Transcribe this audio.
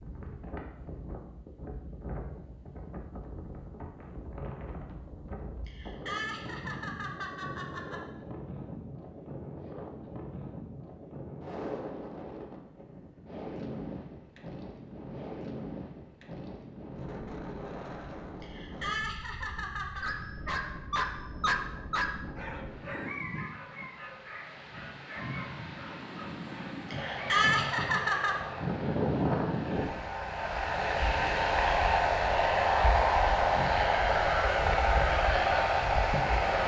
(no speech)